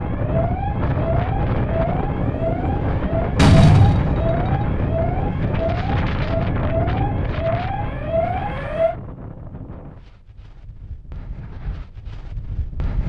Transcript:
(no speech)